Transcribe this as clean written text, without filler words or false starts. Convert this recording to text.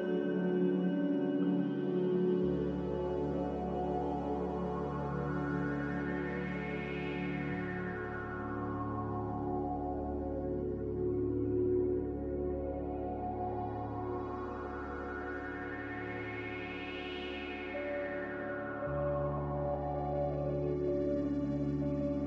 (no speech)